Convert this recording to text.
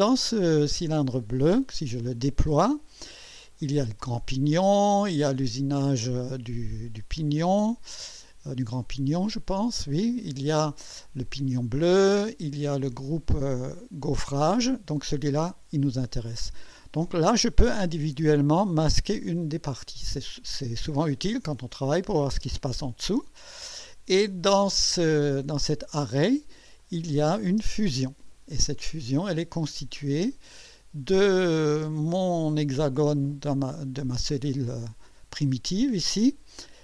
Dans ce cylindre bleu, si je le déploie, il y a le grand pignon, il y a l'usinage du pignon, du grand pignon je pense, oui. Il y a le pignon bleu, il y a le groupe gaufrage, donc celui-là il nous intéresse. Donc là je peux individuellement masquer une des parties, c'est souvent utile quand on travaille pour voir ce qui se passe en dessous. Et dans cet array, il y a une fusion. Et cette fusion, elle est constituée de mon hexagone de ma cellule primitive ici,